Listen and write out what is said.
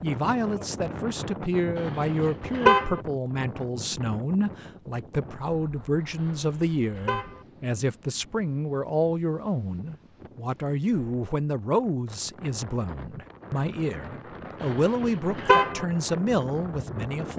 Ye violets that first appear by your pure purple mantles known, Like the proud virgins of the year, as if the spring were all your own, What are you when the rose is blown? My ear, a willowy brook that turns a mill with many a